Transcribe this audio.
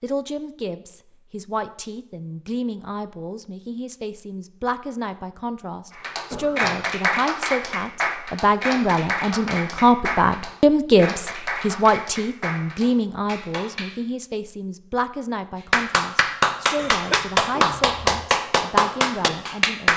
Little Jim Gibbs, his white teeth and gleaming eyeballs making his face seem as black as night by contrast, strode out with a high silk hat, a baggy umbrella, and an old carpet bag. Jim Gibbs, his white teeth and gleaming eyeballs making his face seem as black as night by contrast, strode out with a high silk hat, a baggy umbrella, and an old